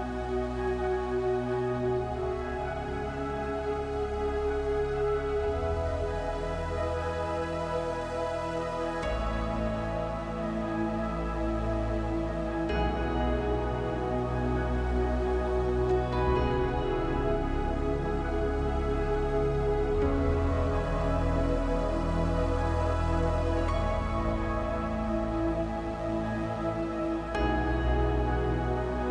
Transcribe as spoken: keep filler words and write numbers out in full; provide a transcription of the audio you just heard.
(no speech)